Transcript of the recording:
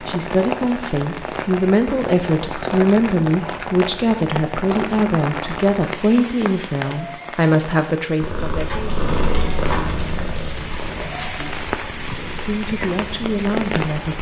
She studied my face with a mental effort to remember me, which gathered her pretty eyebrows together quaintly in a frown. I must have the traces of their seemed to be actually alarmed a little.